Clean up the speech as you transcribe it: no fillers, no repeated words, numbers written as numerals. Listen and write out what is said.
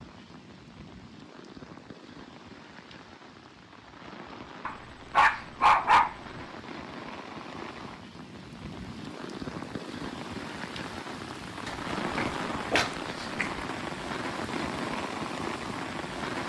(no speech)